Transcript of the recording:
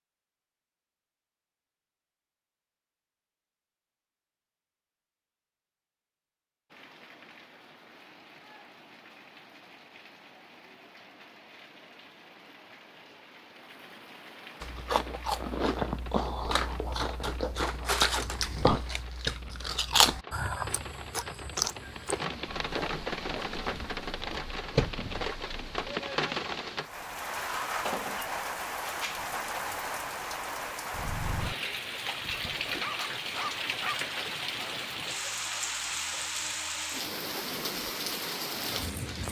(no speech)